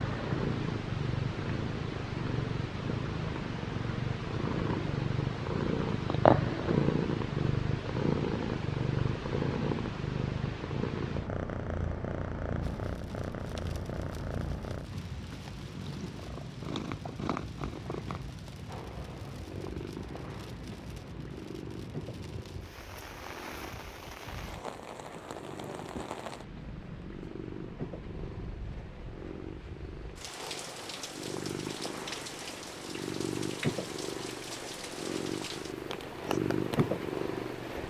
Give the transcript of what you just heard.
(no speech)